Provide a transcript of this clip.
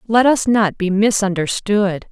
Let us not be misunderstood.